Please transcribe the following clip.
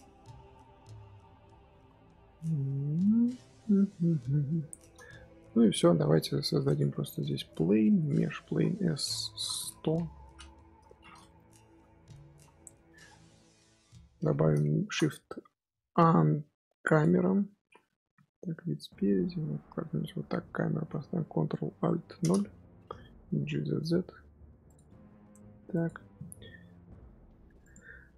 Ну и все, давайте создадим просто здесь plane, mesh plane S100. Добавим Shift A камерам. Так, вид спереди. Вот как-нибудь вот так камера поставим. Ctrl-Alt-0. GZZ. Так.